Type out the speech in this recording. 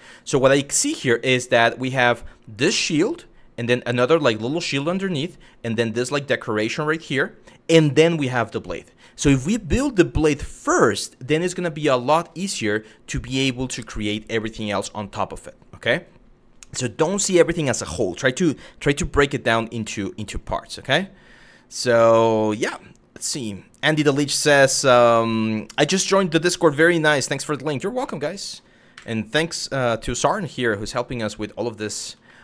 So what I see here is that we have this shield, and then another like little shield underneath, and then this like decoration right here, and then we have the blade. So if we build the blade first, then it's going to be a lot easier to be able to create everything else on top of it, okay? So don't see everything as a whole. Try to break it down into parts, okay? So yeah, let's see. Andy the Leech says, I just joined the Discord. Very nice. Thanks for the link. You're welcome, guys. And thanks to Sarn here, who's helping us with all of this